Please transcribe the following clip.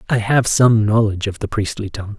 I have some knowledge of the priestly tongue.